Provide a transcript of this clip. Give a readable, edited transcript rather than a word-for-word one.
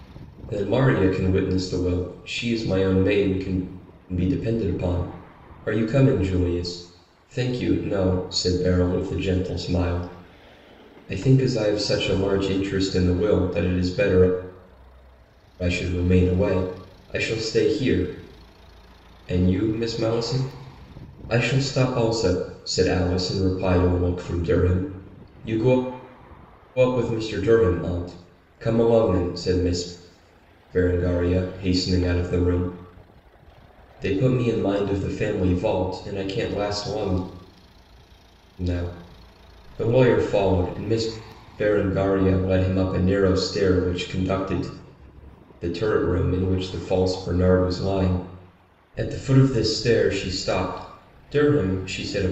That Maria can witness the will. She is my own maid and can be depended upon. Are you coming, Julius? Thank you, no, said Beryl with a gentle smile. I think as I have such a large interest in the will that it is better I should remain away. I shall stay here. And you, Miss Malleson? I shall stop also, said Alice in reply to a look from Durham. You go up with Mr. Durham, Aunt. Come along then, said Miss Berengaria, hastening out of the room. They put me in mind of the family vault, and I can't last long now. The lawyer followed, and Miss Berengaria led him up a narrow stair which conducted to the turret room in which the false Bernard was lying. At the foot of this stair she stopped. Durham, she said